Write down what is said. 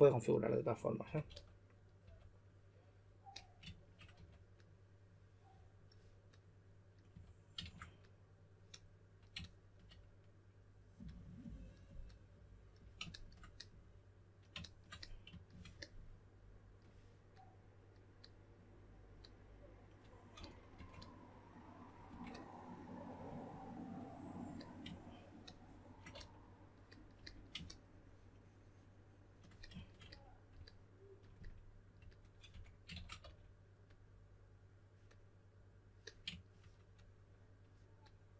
puede configurar de todas formas, ¿eh?